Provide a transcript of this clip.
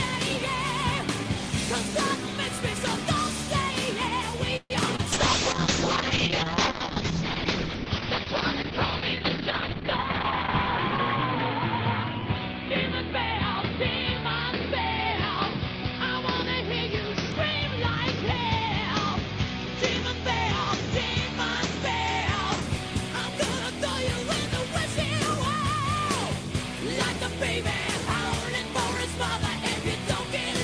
(no speech)